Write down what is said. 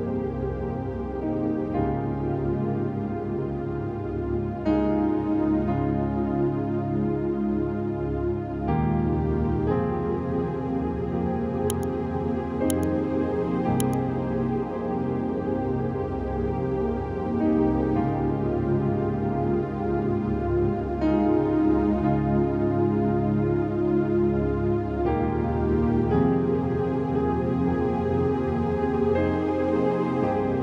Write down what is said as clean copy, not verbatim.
(no speech)